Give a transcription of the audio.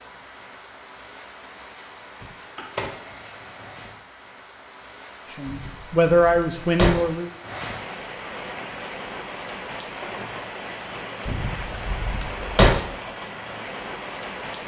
Whether I was winning or losing.